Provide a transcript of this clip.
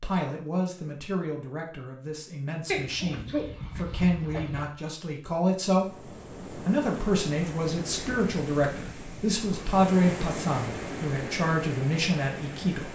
Pilot was the material director of this immense machine, for can we not justly call it so? Another personage was its spiritual director. This was Padre Passanha, who had charge of the mission at Iquitos.